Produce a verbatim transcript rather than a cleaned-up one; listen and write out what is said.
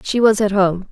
She was at home.